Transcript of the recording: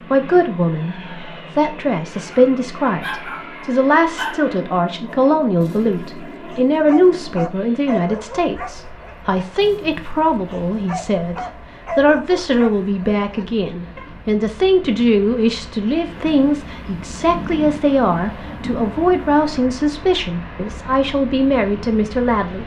My good woman, that dress has been described to the last tilted arch and colonial volute in every newspaper in the United States. I think it probable, he said, that our visitor will be back again, and the thing to do is to leave things exactly as they are to avoid rousing suspicion, as I shall be married to Mr. Ladley.